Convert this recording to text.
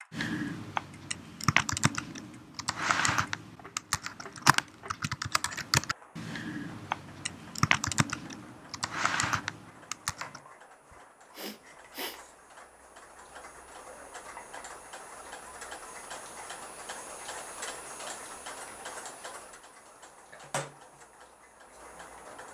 (no speech)